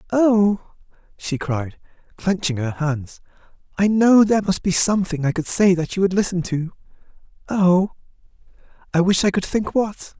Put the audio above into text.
"Oh," she cried, clenching her hands. "I know there must be something I could say that you would listen to. Oh, I wish I could think what."